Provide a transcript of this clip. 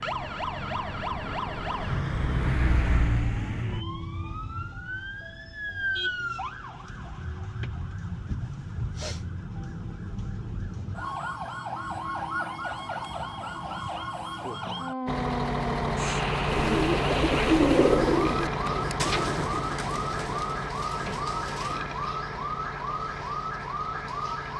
(no speech)